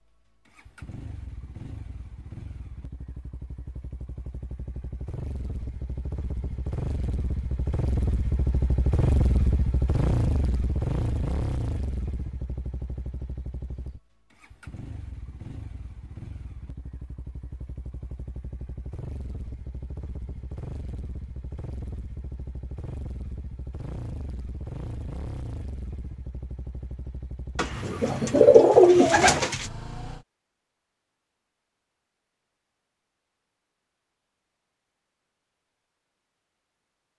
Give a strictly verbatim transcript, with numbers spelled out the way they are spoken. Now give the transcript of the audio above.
(no speech)